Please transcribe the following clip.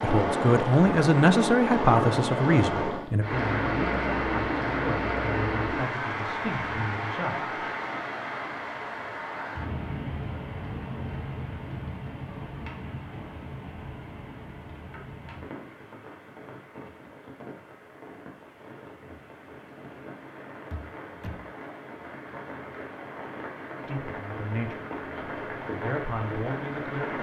It holds good only as a necessary hypothesis of reason, in a deeper in nature, whereupon more music